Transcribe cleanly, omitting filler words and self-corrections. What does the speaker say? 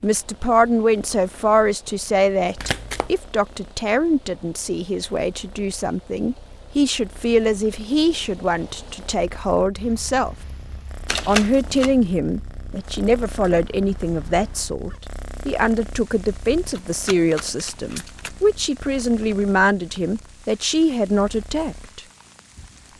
Mr. Pardon went so far as to say that if Dr. Tarrant didn't see his way to do something, he should feel as if he should want to take hold himself. On her telling him that she never followed anything of that sort, he undertook a defense of the serial system, which she presently reminded him that she had not attacked.